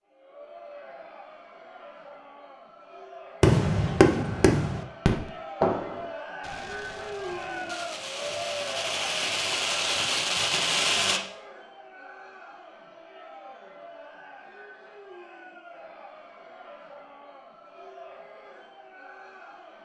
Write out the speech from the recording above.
(no speech)